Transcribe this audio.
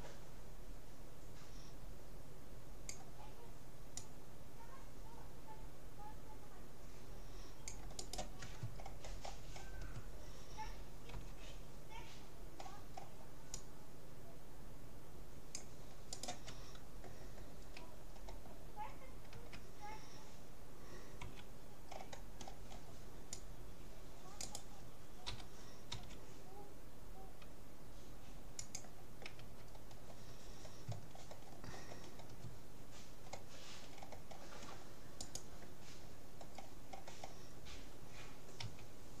(no speech)